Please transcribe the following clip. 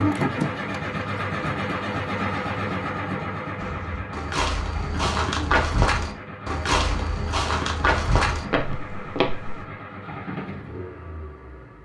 (no speech)